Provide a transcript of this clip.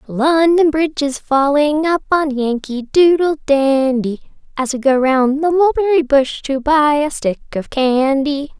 London Bridge is falling up on Yankee Doodle Dandy as we go round the mulberry bush to buy a stick of candy.